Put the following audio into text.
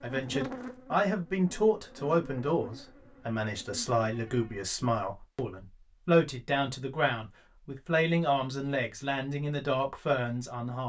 I ventured. I have been taught to open doors. I managed a sly, lugubrious smile. Fallen, floated down to the ground, with flailing arms and legs, landing in the dark ferns unharmed.